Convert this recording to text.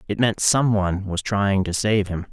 It meant someone was trying to save him.